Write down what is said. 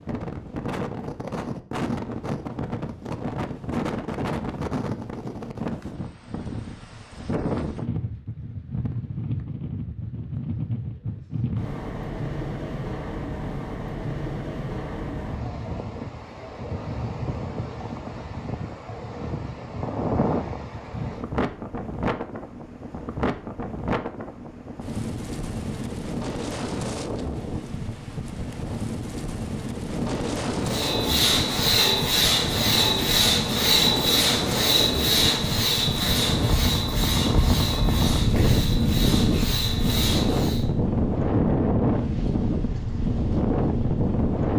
(no speech)